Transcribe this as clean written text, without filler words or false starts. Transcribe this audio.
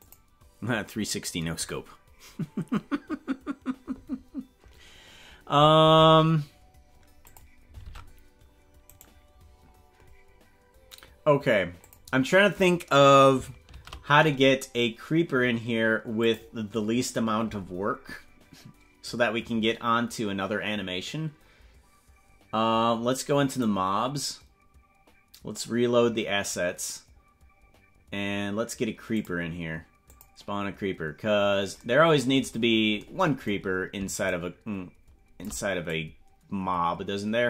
360 no scope. Okay, I'm trying to think of how to get a creeper in here with the least amount of work so that we can get onto another animation. Let's go into the mobs. Let's reload the assets. And let's get a creeper in here. Spawn a creeper, because there always needs to be one creeper inside of a mob, doesn't there?